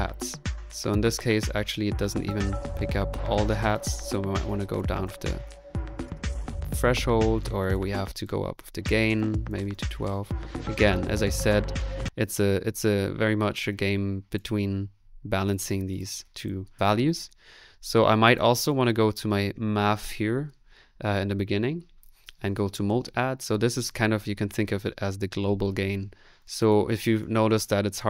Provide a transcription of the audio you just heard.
hats. So in this case, actually, it doesn't even pick up all the hats. So we might want to go down with the threshold, or we have to go up with the gain, maybe to 12. Again, as I said, it's a very much a game between balancing these two values. So I might also want to go to my math here in the beginning and go to multadd. So this is kind of, you can think of it as the global gain. So if you notice that it's